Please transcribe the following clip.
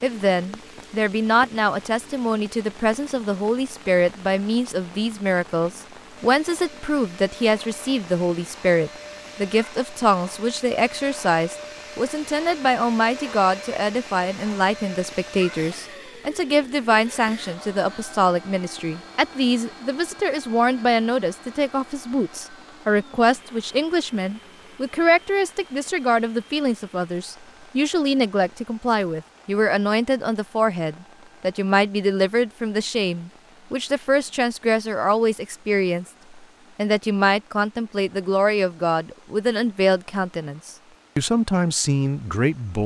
If then there be not now a testimony to the presence of the Holy Spirit by means of these miracles, whence is it proved that he has received the Holy Spirit? The gift of tongues which they exercised was intended by Almighty God to edify and enlighten the spectators, and to give divine sanction to the apostolic ministry. At these, the visitor is warned by a notice to take off his boots, a request which Englishmen, with characteristic disregard of the feelings of others, usually neglect to comply with. You were anointed on the forehead, that you might be delivered from the shame which the first transgressor always experienced, and that you might contemplate the glory of God with an unveiled countenance. You've sometimes seen great